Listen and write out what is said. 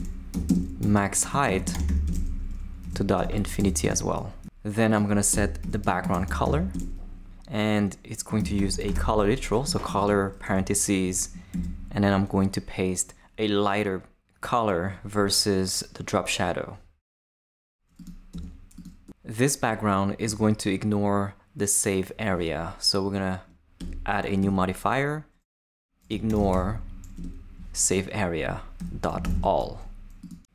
max height to .infinity as well. Then I'm gonna set the background color, and it's going to use a color literal, so color parentheses, and then I'm going to paste a lighter color versus the drop shadow. This background is going to ignore the save area, so we're gonna add a new modifier, ignore save area .all.